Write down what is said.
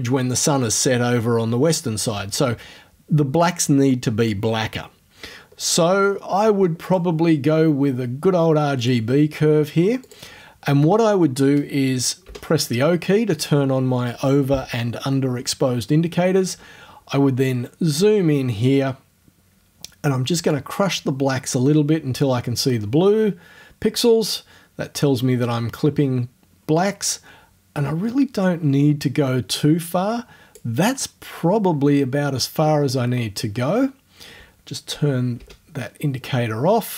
when the sun is set over on the western side. So the blacks need to be blacker. So I would probably go with a good old RGB curve here. And what I would do is press the O key to turn on my over and underexposed indicators. I would then zoom in here, and I'm just going to crush the blacks a little bit until I can see the blue pixels. That tells me that I'm clipping blacks, and I really don't need to go too far. That's probably about as far as I need to go. Just turn that indicator off.